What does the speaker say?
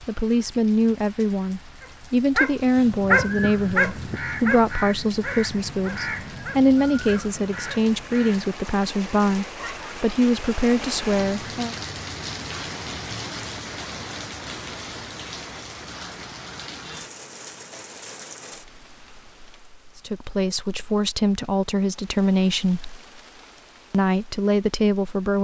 The policeman knew everyone, even to the errand boys of the neighborhood, who brought parcels of Christmas goods, and in many cases had exchanged greetings with the passers-by, but he was prepared to swear took place which forced him to alter his determination to lay the table for Berwin.